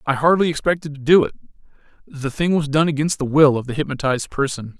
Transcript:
I hardly expected to do it. The thing was done against the will of the hypnotized person.